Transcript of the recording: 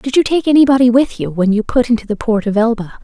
Did you take anybody with you when you put into the port of Elba?